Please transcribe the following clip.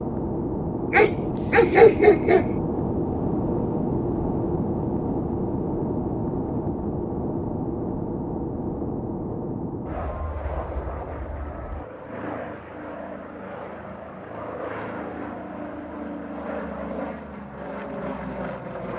(no speech)